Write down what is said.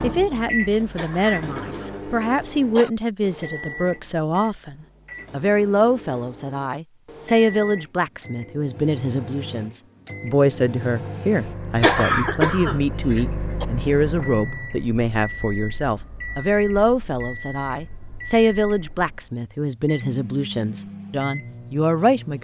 If it hadn't been for the Meadow Mice, perhaps he wouldn't have visited the brook so often. "A very low fellow," said I. "Say a village blacksmith who has been at his ablutions." The boy said to her, "Here, I have brought you plenty of meat to eat, and here is a robe that you may have for yourself." "A very low fellow," said I. "Say a village blacksmith who has been at his ablutions." "John, you are right, my